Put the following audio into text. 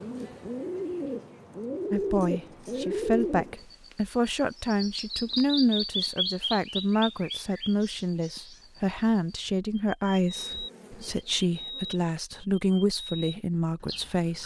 My boy, she fell back, and for a short time she took no notice of the fact that Margaret sat motionless, her hand shading her eyes. Said she, at last, looking wistfully in Margaret's face.